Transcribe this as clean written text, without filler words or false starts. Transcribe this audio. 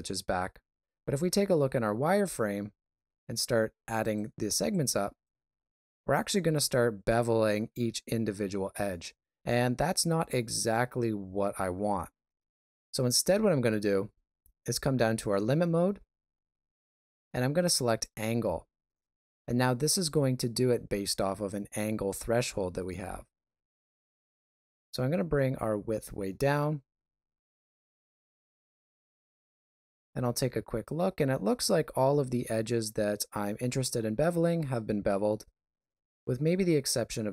is back. But if we take a look in our wireframe and start adding the segments up, we're actually going to start beveling each individual edge. And that's not exactly what I want. So instead what I'm going to do is come down to our limit mode, and I'm going to select angle. And now this is going to do it based off of an angle threshold that we have. So I'm going to bring our width way down. And I'll take a quick look, and it looks like all of the edges that I'm interested in beveling have been beveled, with maybe the exception of